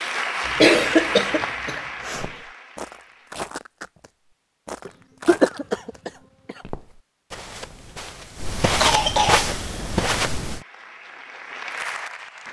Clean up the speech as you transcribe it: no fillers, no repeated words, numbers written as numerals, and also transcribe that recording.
(no speech)